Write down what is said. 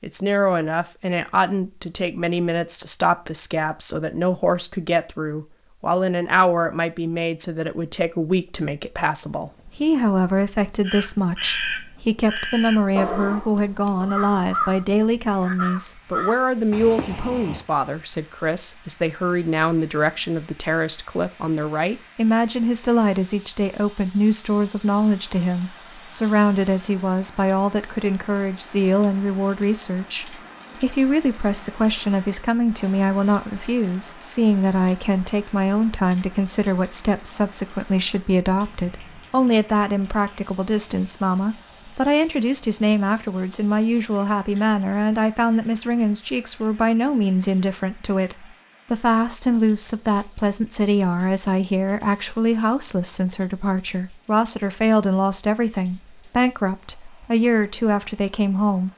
It's narrow enough, and it oughtn't to take many minutes to stop this gap so that no horse could get through, while in an hour it might be made so that it would take a week to make it passable. He, however, effected this much. He kept the memory of her who had gone alive by daily calumnies. "But where are the mules and ponies, Father?" said Chris, as they hurried now in the direction of the terraced cliff on their right. Imagine his delight as each day opened new stores of knowledge to him, surrounded as he was by all that could encourage zeal and reward research. "If you really press the question of his coming to me, I will not refuse, seeing that I can take my own time to consider what steps subsequently should be adopted. Only at that impracticable distance, Mamma. But I introduced his name afterwards in my usual happy manner, and I found that Miss Ringen's cheeks were by no means indifferent to it. The fast and loose of that pleasant city are, as I hear, actually houseless since her departure. Rossiter failed and lost everything. Bankrupt, a year or two after they came home.